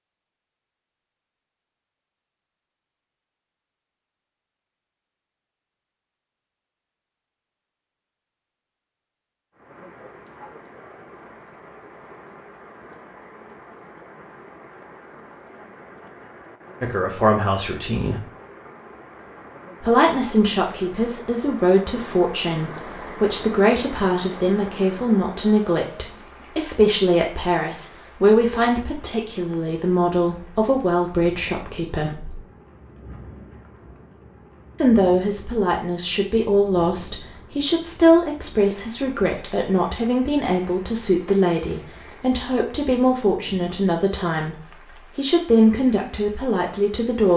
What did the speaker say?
A farmhouse routine. Politeness in shopkeepers is a road to fortune, which the greater part of them are careful not to neglect, especially at Paris, where we find particularly the model of a well-bred shopkeeper. Even though his politeness should be all lost, he should still express his regret at not having been able to suit the lady, and hope to be more fortunate another time. He should then conduct her politely to the door